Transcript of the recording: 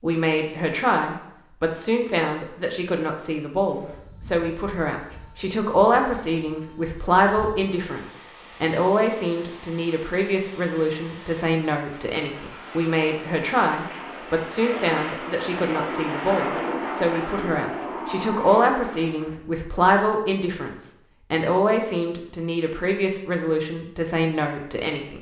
We made her try, but soon found that she could not see the ball, so we put her out. She took all our proceedings with pliable indifference, and always seemed to need a previous resolution to say no to anything. We made her try, but soon found that she could not see the ball, so we put her out. She took all our proceedings with pliable indifference, and always seemed to need a previous resolution to say no to anything.